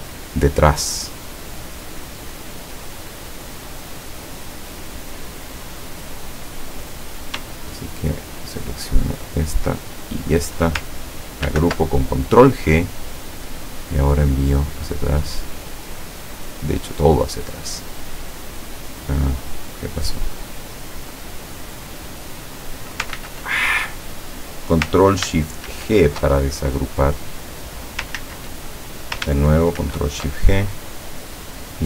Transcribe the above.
detrás. Así que selecciono esta y esta, agrupo con control G y ahora envío hacia atrás, de hecho todo hacia atrás. ¿Qué pasó? Control Shift G para desagrupar. De nuevo Control Shift G